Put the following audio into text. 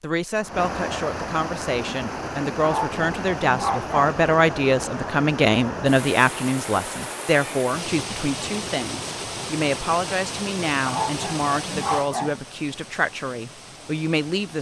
The recess bell cut short the conversation, and the girls returned to their desks with far better ideas of the coming game than of the afternoon's lesson. Therefore, choose between two things. You may apologize to me now and tomorrow to the girls you have accused of treachery, or you may leave this